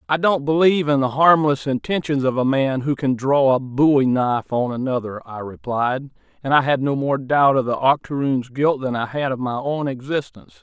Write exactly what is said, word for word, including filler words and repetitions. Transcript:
I don't believe in the harmless intentions of a man who can draw a bowie knife on another, I replied, and I had no more doubt of the octoroon's guilt than I had of my own existence.